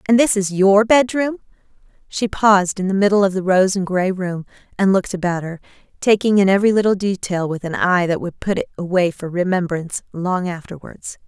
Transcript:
And this is your bedroom?" She paused in the middle of the rose and gray room and looked about her, taking in every little detail with an eye that would put it away for remembrance long afterwards.